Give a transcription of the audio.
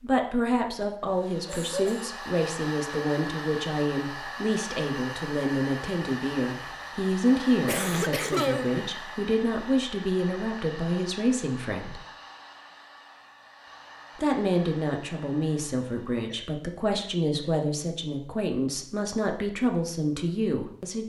But perhaps of all his pursuits, racing is the one to which I am least able to lend an attentive ear. He isn't here, said Silverbridge, who did not wish to be interrupted by his racing friend. That man did not trouble me, Silverbridge, but the question is whether such an acquaintance must not be troublesome to you, as it